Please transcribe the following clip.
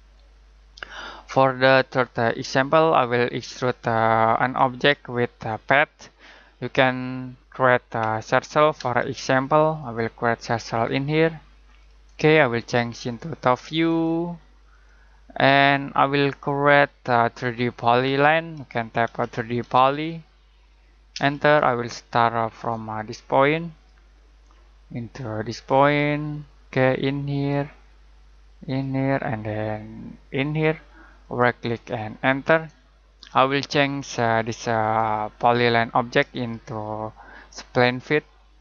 For the third example, I will extrude an object with a path. You can create a circle. For example, I will create circle in here. Okay, I will change into top view, and I will create a 3D polyline. You can tap a 3D poly, enter. I will start from this point into this point. Okay, in here, and then in here. Right click and enter. I will change this polyline object into spline fit.